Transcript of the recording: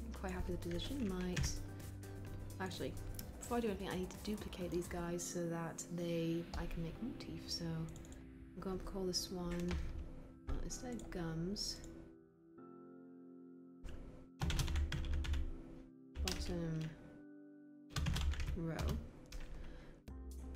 I'm quite happy with the position. Might actually, before I do anything, I need to duplicate these guys so that I can make motif. So I'm going to call this one instead of gums, bottom row.